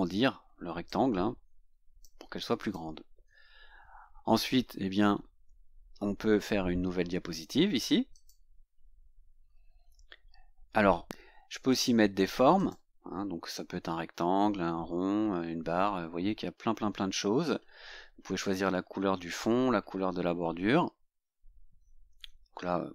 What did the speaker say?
agrandir le rectangle hein, pour qu'elle soit plus grande. Ensuite, eh bien, on peut faire une nouvelle diapositive ici. Alors, je peux aussi mettre des formes, hein, donc ça peut être un rectangle, un rond, une barre, vous voyez qu'il y a plein de choses. Vous pouvez choisir la couleur du fond, la couleur de la bordure. Donc là,